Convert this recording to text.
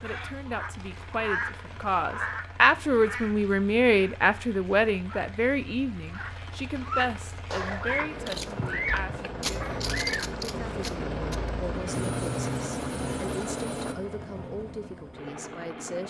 but it turned out to be quite a different cause. Afterwards, when we were married, after the wedding, that very evening, she confessed and very touchingly asked forgiveness. What was the process? An instinct to overcome all difficulties by exertion.